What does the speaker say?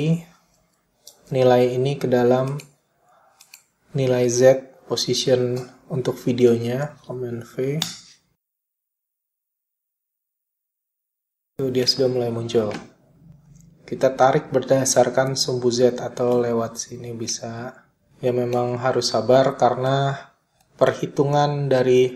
nilai ini ke dalam nilai Z position untuk videonya, Command V. Itu dia sudah mulai muncul. Kita tarik berdasarkan sumbu Z atau lewat sini bisa. Ya memang harus sabar karena perhitungan dari